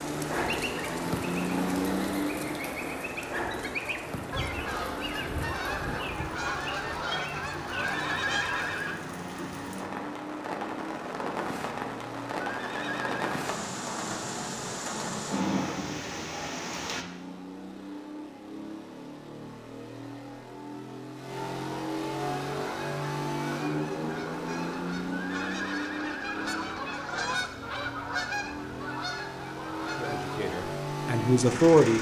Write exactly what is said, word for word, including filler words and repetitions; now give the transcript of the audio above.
whose authority